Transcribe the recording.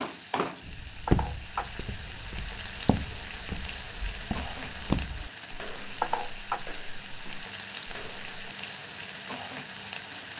(no speech)